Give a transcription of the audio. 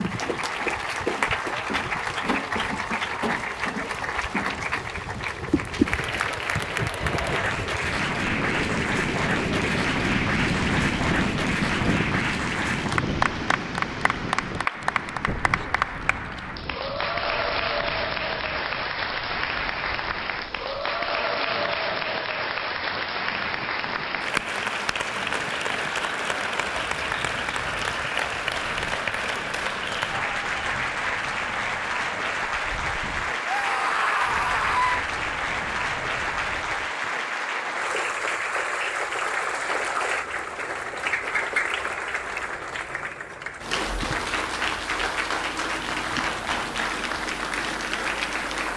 (no speech)